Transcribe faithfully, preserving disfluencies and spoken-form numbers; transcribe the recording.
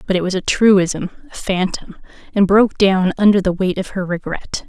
but it was a truism, a phantom, and broke down under the weight of her regret.